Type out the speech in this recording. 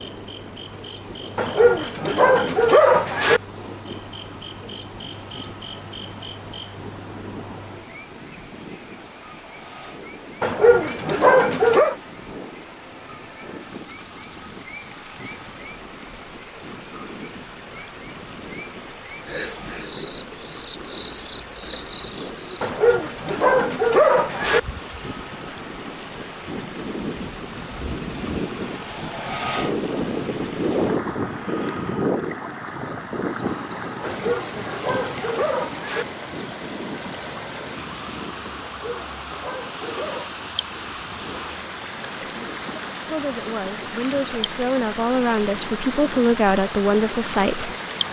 Cold as it was, windows were thrown up all around us for people to look out at the wonderful sight.